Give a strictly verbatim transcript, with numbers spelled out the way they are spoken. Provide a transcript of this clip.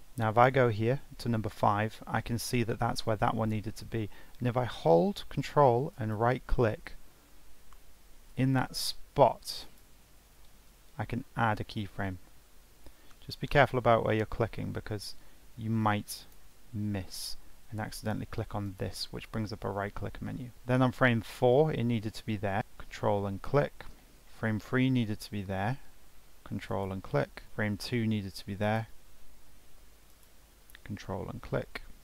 Now if I go here to number five, I can see that that's where that one needed to be. And if I hold Control and right click in that spot, I can add a keyframe. Just be careful about where you're clicking, because you might miss and accidentally click on this, which brings up a right click menu. Then on frame four, it needed to be there. Control and click. Frame three needed to be there. Control and click. Frame two needed to be there. Control and click.